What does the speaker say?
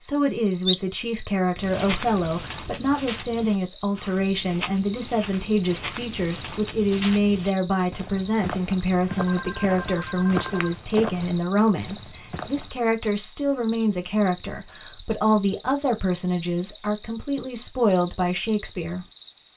So it is with the chief character Othello, but notwithstanding its alteration and the disadvantageous features which it is made thereby to present in comparison with the character from which it was taken in the romance, this character still remains a character, but all the other personages are completely spoiled by Shakespeare.